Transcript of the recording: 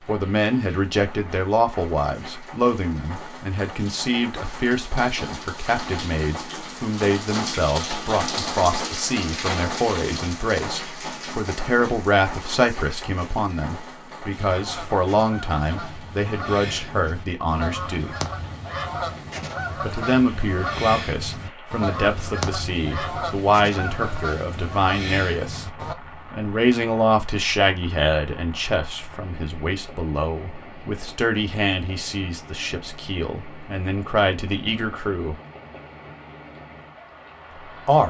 For the men had rejected their lawful wives, loathing them, and had conceived a fierce passion for captive maids whom they themselves brought across the sea from their forays in Thrace. For the terrible wrath of Cypris came upon them, because for a long time they had grudged her the honours due. But to them appeared Glaucus from the depths of the sea, the wise interpreter of divine Nereus, and raising aloft his shaggy head and chest from his waist below, with sturdy hand he seized the ship's keel, and then cried to the eager crew,